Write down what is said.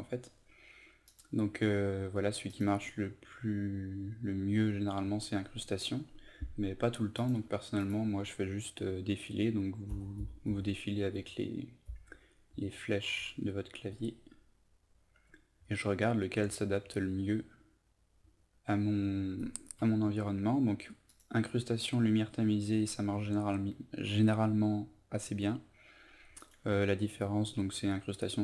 en fait. Donc voilà, celui qui marche le mieux généralement c'est incrustation, mais pas tout le temps. Donc personnellement moi je fais juste défiler, donc vous défilez avec les flèches de votre clavier et je regarde lequel s'adapte le mieux à mon environnement. Donc incrustation, lumière tamisée, ça marche généralement assez bien. La différence donc c'est incrustation